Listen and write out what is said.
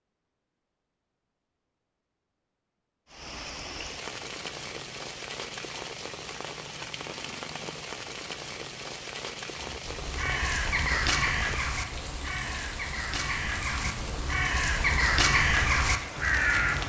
(no speech)